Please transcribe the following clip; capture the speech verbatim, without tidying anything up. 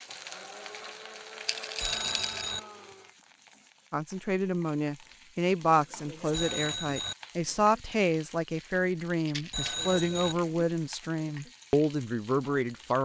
Concentrated ammonia in a box and close it airtight. A soft haze, like a fairy dream, is floating over wood and stream. Old and reverberated far